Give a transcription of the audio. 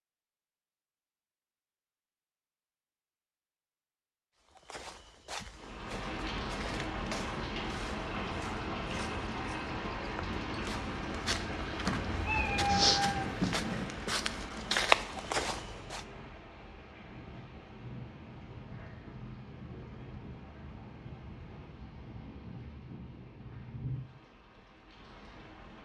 (no speech)